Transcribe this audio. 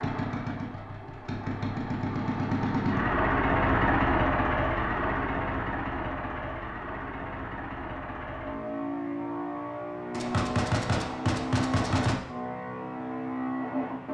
(no speech)